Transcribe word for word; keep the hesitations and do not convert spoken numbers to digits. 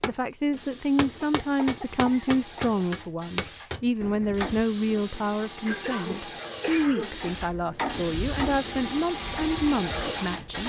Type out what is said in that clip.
The fact is that things sometimes become too strong for one, even when there is no real power of constraint. Three weeks since I last saw you, and I have spent months and months at Matching.